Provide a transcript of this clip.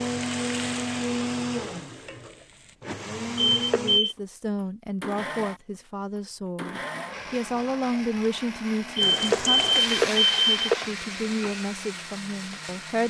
Raised the stone and brought forth his father's sword. He has all along been wishing to meet you and constantly urged Tokichi to bring you a message from him. Heard